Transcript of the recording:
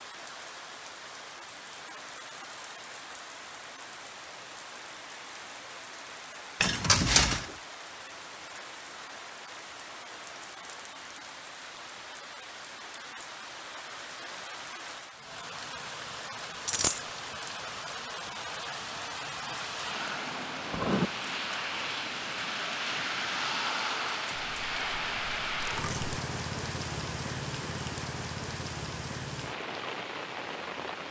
(no speech)